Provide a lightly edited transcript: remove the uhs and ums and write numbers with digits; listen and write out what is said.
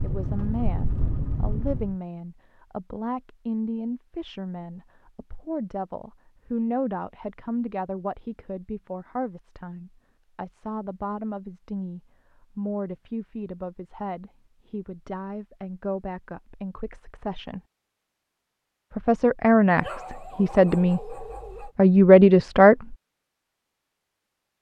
It was a man, a living man, a black Indian fisherman, a poor devil, who no doubt had come to gather what he could before harvest time. I saw the bottom of his dinghy, moored a few feet above his head. He would dive and go back up in quick succession. "Professor Aronnax," he said to me, "are you ready to start?"